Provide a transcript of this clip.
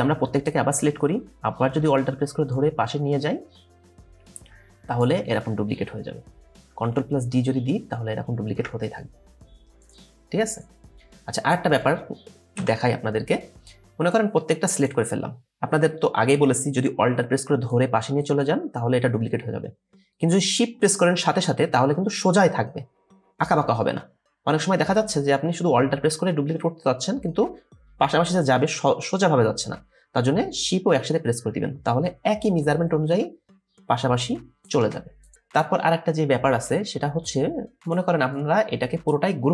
আমরা প্রত্যেকটাকে আবার সিলেক্ট করি, আবার যদি অল্টার প্রেস করে ধরে পাশে নিয়ে যাই তাহলে এরকম ডুপ্লিকেট হয়ে যাবে। Ctrl+D যদি দিই তাহলে এরকম ডুপ্লিকেট হতেই থাকবে, ঠিক আছে। আচ্ছা, আরেকটা ব্যাপার দেখাই আপনাদেরকে। মনে করেন প্রত্যেকটা সিলেক্ট করে ফেললাম, আপনাদের তো আগেই বলেছি যদি অল্টার প্রেস করে ধরে পাশে নিয়ে চলে যান তাহলে এটা ডুপ্লিকেট হয়ে যাবে, কিন্তু যদি শিফট প্রেস করেন সাথে সাথে তাহলে কিন্তু সোজাই থাকবে, আঁকাবাঁকা হবে না। অনেক সময় দেখা যাচ্ছে যে আপনি শুধু অল্টার প্রেস করে ডুপ্লিকেট করতে যাচ্ছেন কিন্তু পাশাপাশি যে যাবে সোজাভাবে যাচ্ছে না, তার জন্য শিপও একসাথে প্রেস করে দিবেন, তাহলে একই মেজারমেন্ট অনুযায়ী পাশাপাশি চলে যাবে। তারপর আরেকটা যে ব্যাপার আছে সেটা হচ্ছে, মনে করেন আপনারা এটাকে পুরোটাই গ্রুপ